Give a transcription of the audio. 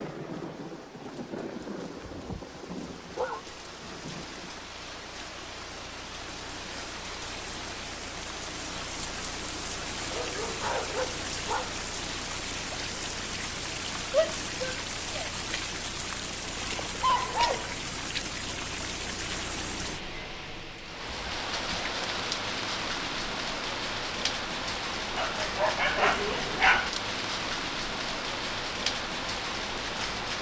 (no speech)